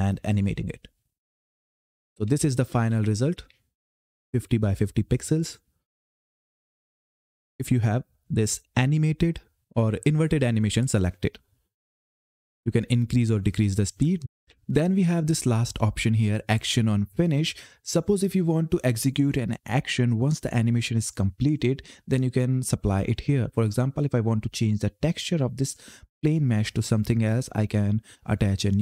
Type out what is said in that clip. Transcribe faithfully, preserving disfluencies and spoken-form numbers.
and animating it. So this is the final result, fifty by fifty pixels. If you have this animated or inverted animation selected, you can increase or decrease the speed. Then we have this last option here, action on finish. Suppose if you want to execute an action once the animation is completed, then you can supply it here. For example, if I want to change the texture of this plane mesh to something else, I can attach a new